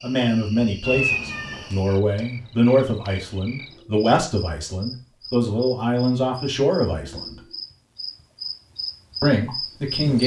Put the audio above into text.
a man of many places. Norway, the north of Iceland, the west of Iceland, those little islands off the shore of Iceland. Spring, the king gave